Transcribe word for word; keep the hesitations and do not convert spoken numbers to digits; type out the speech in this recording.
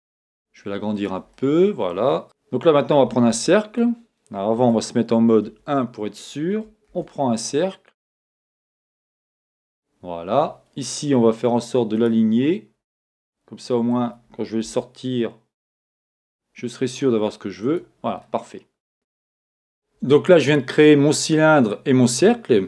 Je vais l'agrandir un peu, voilà. Donc là maintenant on va prendre un cercle. Alors avant on va se mettre en mode un pour être sûr. On prend un cercle. Voilà. Ici on va faire en sorte de l'aligner. Comme ça au moins quand je vais le sortir, je serai sûr d'avoir ce que je veux. Voilà, parfait. Donc là je viens de créer mon cylindre et mon cercle.